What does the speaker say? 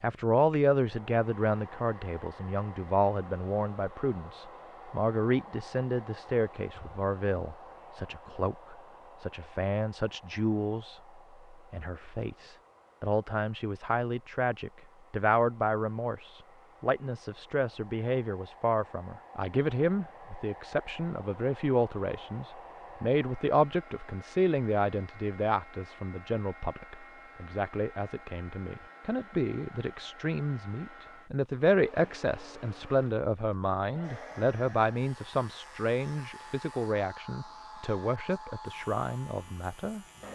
After all the others had gathered round the card tables and young Duval had been warned by Prudence, Marguerite descended the staircase with Varville. Such a cloak, such a fan, such jewels, and her face. At all times she was highly tragic, devoured by remorse. Lightness of stress or behavior was far from her. I give it him, with the exception of a very few alterations, made with the object of concealing the identity of the actors from the general public, exactly as it came to me. Can it be that extremes meet, and that the very excess and splendor of her mind led her by means of some strange physical reaction to worship at the shrine of matter?